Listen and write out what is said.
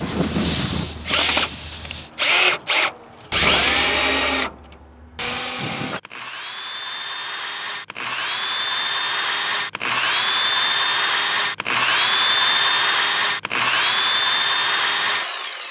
(no speech)